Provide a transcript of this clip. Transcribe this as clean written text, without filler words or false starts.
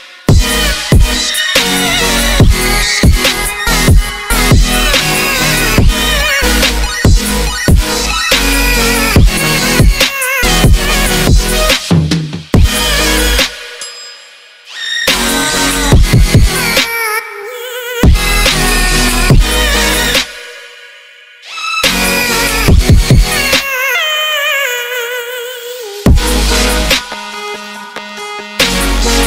(no speech)